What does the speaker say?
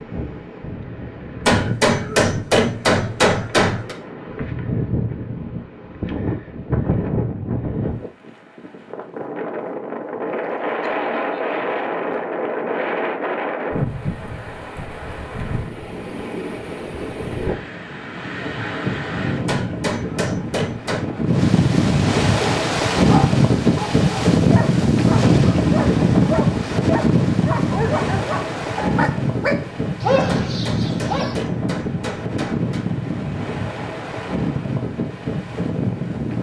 (no speech)